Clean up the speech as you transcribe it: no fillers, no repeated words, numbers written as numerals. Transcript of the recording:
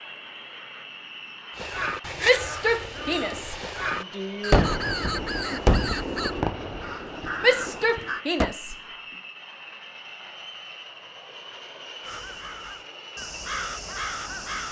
Mr. Penis, do you... Mr. Penis.